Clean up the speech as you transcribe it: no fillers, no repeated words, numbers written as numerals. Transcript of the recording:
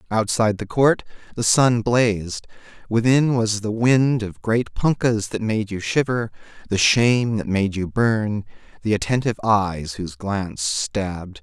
Outside the court, the sun blazed. Within was the wind of great punkas that made you shiver, the shame that made you burn, the attentive eyes whose glance stabbed.